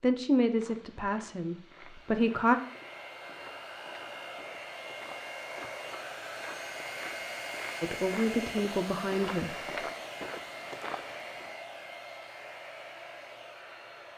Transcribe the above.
Then she made as if to pass him, but he caught it over the table behind her.